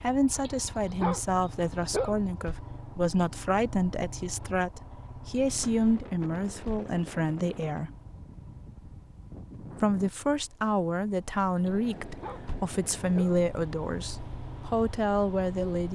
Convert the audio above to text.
Having satisfied himself that Raskolnikov was not frightened at his threat, he assumed a mirthful and friendly air. From the first hour the town reeked of its familiar odors. Hotel where the lady